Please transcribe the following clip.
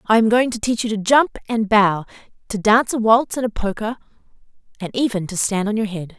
I'm going to teach you to jump and bow, to dance a waltz and a polka, and even to stand on your head.